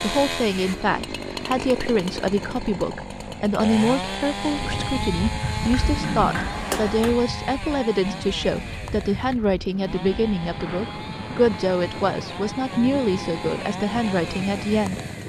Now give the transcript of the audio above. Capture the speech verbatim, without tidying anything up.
The whole thing, in fact, had the appearance of a copybook, and on a more careful scrutiny Eustace thought that there was ample evidence to show that the handwriting at the beginning of the book, good though it was, was not nearly so good as the handwriting at the end.